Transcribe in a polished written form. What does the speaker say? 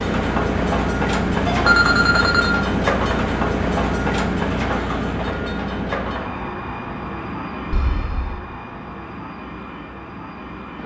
(no speech)